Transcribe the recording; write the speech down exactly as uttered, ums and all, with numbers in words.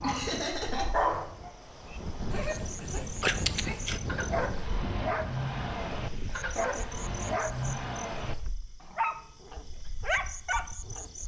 (no speech)